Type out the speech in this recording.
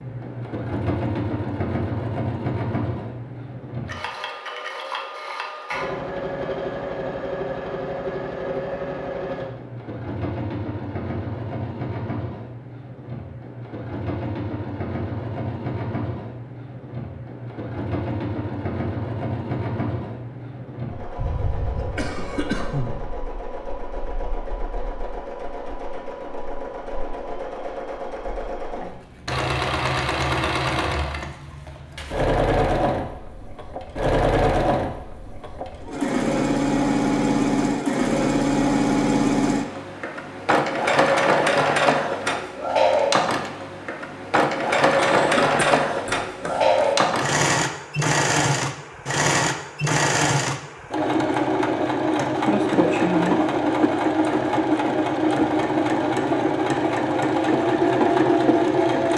(no speech)